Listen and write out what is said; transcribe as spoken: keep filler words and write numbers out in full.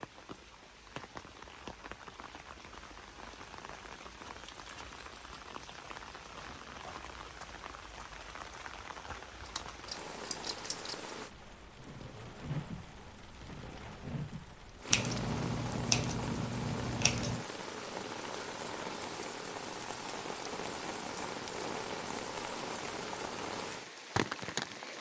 (no speech)